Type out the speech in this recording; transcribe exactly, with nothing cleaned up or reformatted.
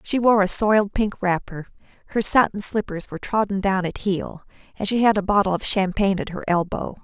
She wore a soiled pink wrapper. Her satin slippers were trodden down at heel, and she had a bottle of champagne at her elbow.